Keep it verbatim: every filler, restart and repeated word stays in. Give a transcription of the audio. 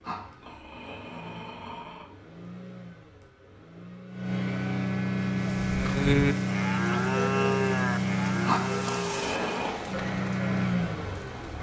(no speech)